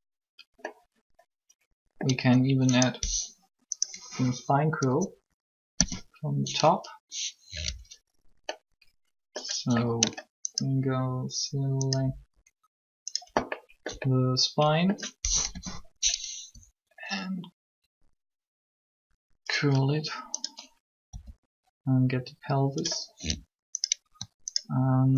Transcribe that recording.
We can even add some spine curl from the top. So we can go select the spine and curl it and get the pelvis.